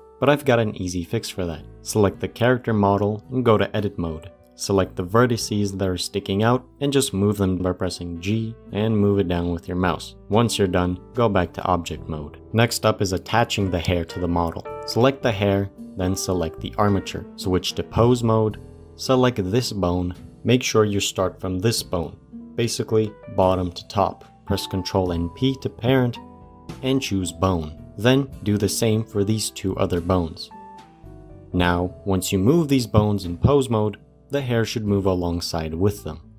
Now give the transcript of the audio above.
but I've got an easy fix for that. Select the character model and go to edit mode. Select the vertices that are sticking out and just move them by pressing G and move it down with your mouse. Once you're done, go back to object mode. Next up is attaching the hair to the model. Select the hair, then select the armature. Switch to pose mode, select this bone. Make sure you start from this bone, basically bottom to top. Press Ctrl and P to parent and choose bone. Then do the same for these two other bones. Now, once you move these bones in pose mode, the hair should move alongside with them.